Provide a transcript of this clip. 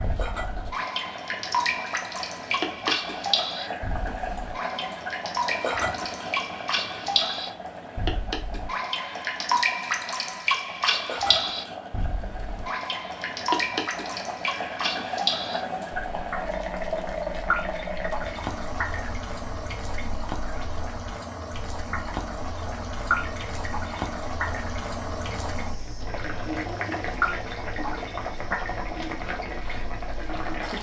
(no speech)